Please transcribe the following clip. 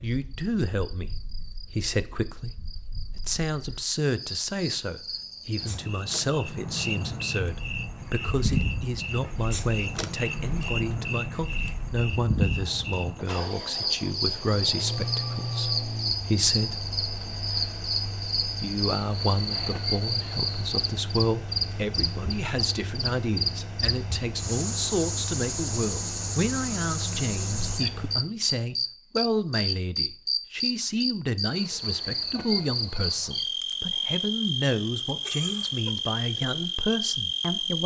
"You do help me," he said quickly. "It sounds absurd to say so. Even to myself it seems absurd, because it is not my way to take anybody into my confidence." "No wonder this small girl looks at you with rosy spectacles," he said. "You are one of the born helpers of this world. Everybody has different ideas, and it takes all sorts to make a world. When I asked James, he could only say, 'Well, my lady, she seemed a nice, respectable young person.' But heaven knows what James means by a young person."